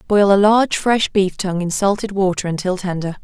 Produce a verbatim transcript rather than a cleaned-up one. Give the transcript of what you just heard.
Boil a large fresh beef tongue in salted water until tender.